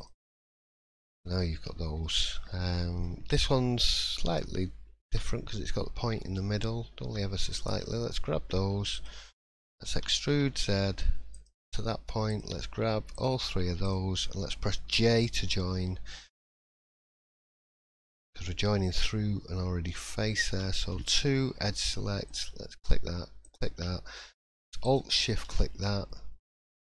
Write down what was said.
Now you've got those. This one's slightly different because it's got the point in the middle, only ever so slightly. Let's grab those. Let's extrude Z to that point. Let's grab all three of those and let's press J to join, because we're joining through an already face there. So 2, edge select, let's click that, Alt Shift click that,